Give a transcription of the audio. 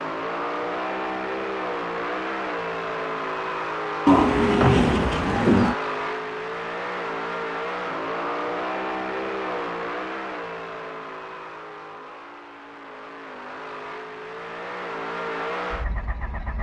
(no speech)